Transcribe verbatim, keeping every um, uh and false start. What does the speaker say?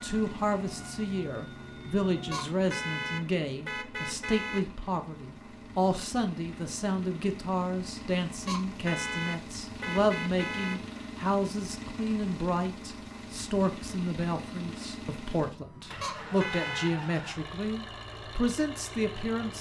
Two harvests a year, villages resonant and gay, a stately poverty. All Sunday the sound of guitars, dancing, castanets, love-making, houses clean and bright, storks in the belfries of Portland. Looked at geometrically, presents the appearance